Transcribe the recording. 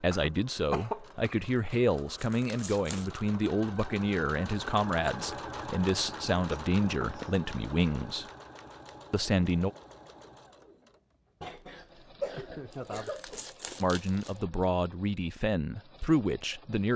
As I did so, I could hear hails coming and going between the old buccaneer and his comrades, and this sound of danger lent me wings. The sandy margin of the broad, reedy fen, through which the near